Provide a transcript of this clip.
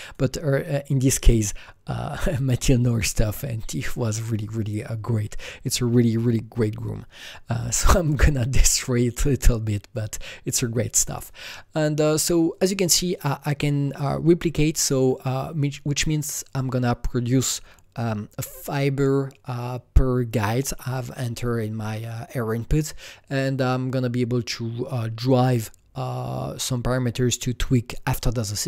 But in this case, Mathieu knows stuff, and it was really great. It's a really great room. So I'm gonna destroy it a little bit, but it's a great stuff. And so as you can see, I can replicate, so which means I'm gonna produce a fiber per guide I've entered in my error input, and I'm gonna be able to drive some parameters to tweak after the